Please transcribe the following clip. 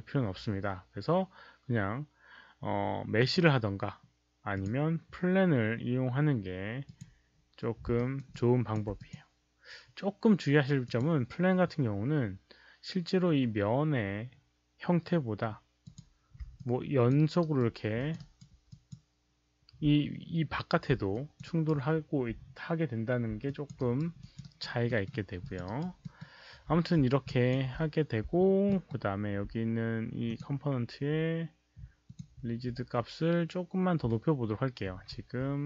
필요는 없습니다. 그래서 그냥 메시를 하던가 아니면 플랜을 이용하는 게 조금 좋은 방법이에요. 조금 주의하실 점은 플랜 같은 경우는 실제로 이 면의 형태보다 뭐 연속으로 이렇게 이 바깥에도 충돌을 하게 된다는 게 조금 차이가 있게 되고요. 아무튼 이렇게 하게 되고, 그 다음에 여기 있는 이 컴포넌트의 리지드 값을 조금만 더 높여 보도록 할게요. 지금